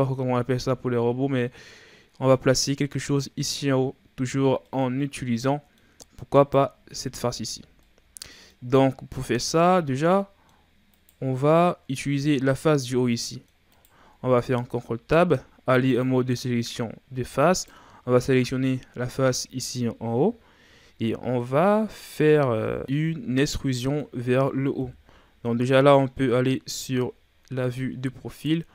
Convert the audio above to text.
pas comment on appelle ça pour les robots, mais on va placer quelque chose ici en haut, toujours en utilisant, pourquoi pas, cette face ici. Donc pour faire ça, déjà, on va utiliser la face du haut ici. On va faire un CTRL Tab, aller en mode de sélection de face. On va sélectionner la face ici en haut. Et on va faire une extrusion vers le haut. Donc déjà là, on peut aller sur la vue de profil.